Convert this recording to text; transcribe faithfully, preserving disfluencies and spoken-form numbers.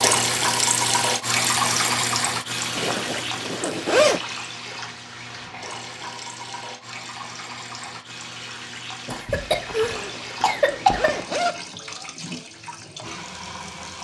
(no speech)